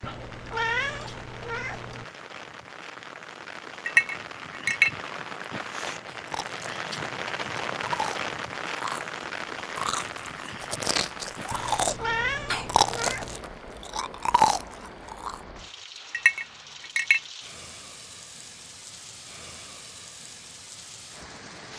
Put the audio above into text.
(no speech)